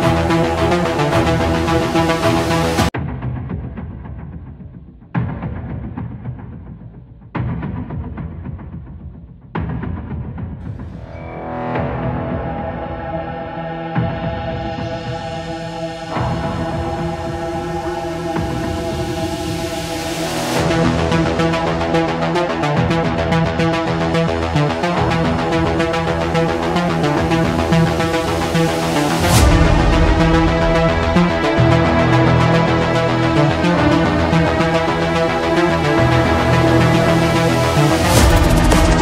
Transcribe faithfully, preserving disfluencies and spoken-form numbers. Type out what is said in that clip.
(no speech)